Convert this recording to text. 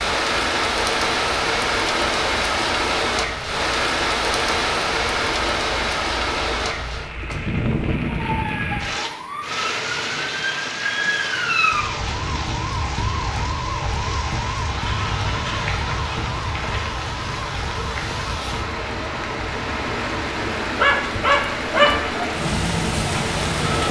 (no speech)